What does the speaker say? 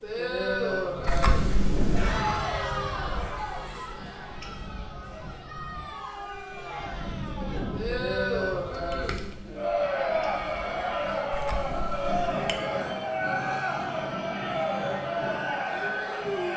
Boo.